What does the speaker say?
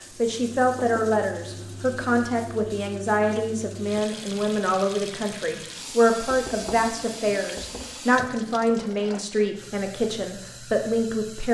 but she felt that her letters, her contact with the anxieties of men and women all over the country, were a part of vast affairs, not confined to Main Street and a kitchen, but linked with